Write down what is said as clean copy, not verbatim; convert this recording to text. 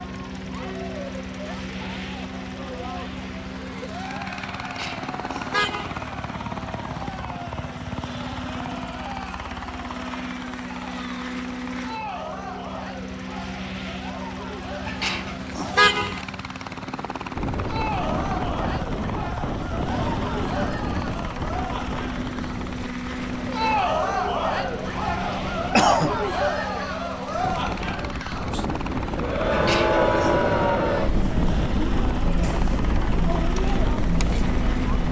(no speech)